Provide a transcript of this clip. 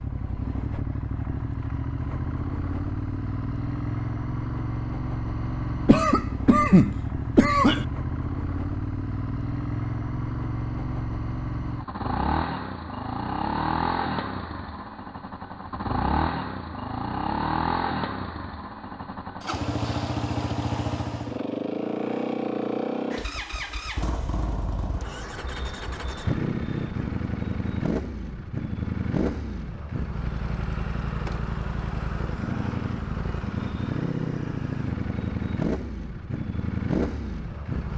(no speech)